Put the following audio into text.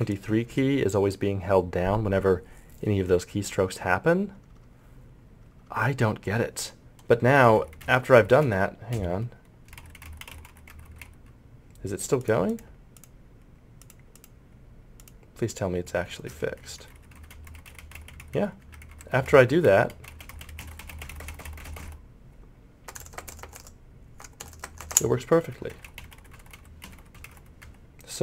23 key is always being held down whenever any of those keystrokes happen. I don't get it. But now, after I've done that, hang on. Is it still going? Please tell me it's actually fixed. Yeah. After I do that, it works perfectly.